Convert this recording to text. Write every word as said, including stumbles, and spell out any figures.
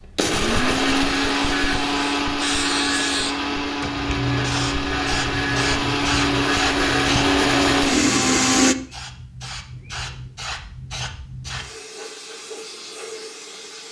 (no speech)